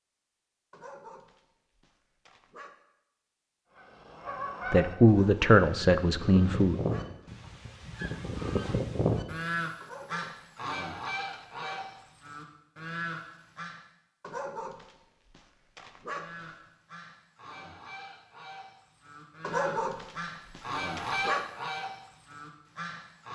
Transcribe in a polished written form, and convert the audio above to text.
that Oo the turtle said was clean food.